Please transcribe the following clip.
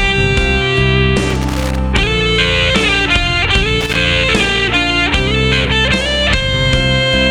(no speech)